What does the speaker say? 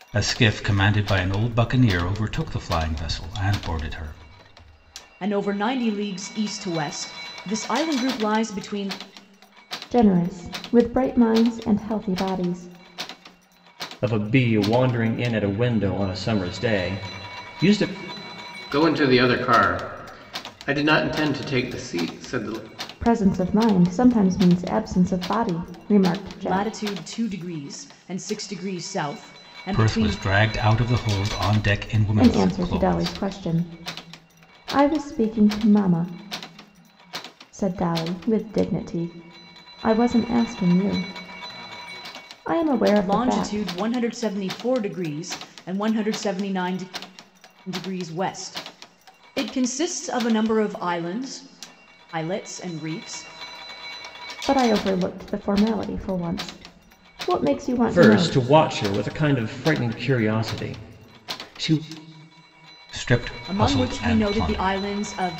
A skiff commanded by an old buccaneer overtook the flying vessel and boarded her. And over 90 leagues east to west, this island group lies between... Generous, with bright minds and healthy bodies. Of a bee wandering in at a window on a summer's day, used to... Go into the other car. I did not intend to take the seat, said the... Presence of mind sometimes means absence of body, remarked Jack. Latitude 2 degrees and 6 degrees south. And Perth was dragged out of the hold on deck in women's clothes. In answer to Dolly's question. I was speaking to Mama, said Dolly with dignity. I wasn't asking you. I am aware of longitude 174 degrees and 179 degrees west. It consists of a number of islands, islets, and reefs. But I overlooked the formality for once. What makes you want First, to watch her with a kind of frightened curiosity. She stripped, among which we noted the islands of